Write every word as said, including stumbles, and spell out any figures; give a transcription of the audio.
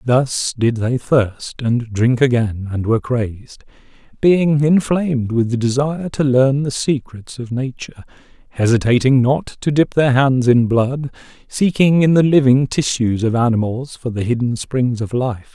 Thus did they thirst, and drink again, and were crazed, being inflamed with the desire to learn the secrets of nature, hesitating not to dip their hands in blood, seeking in the living tissues of animals for the hidden springs of life.